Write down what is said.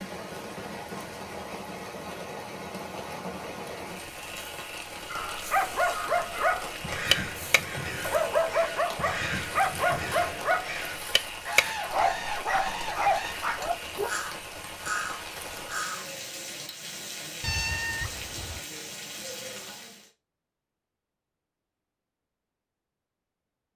(no speech)